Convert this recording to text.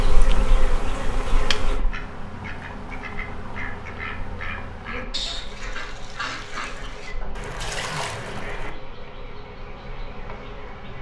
(no speech)